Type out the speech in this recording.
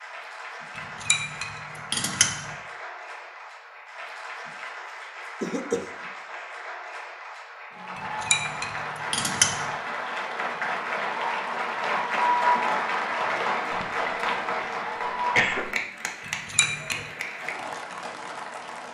(no speech)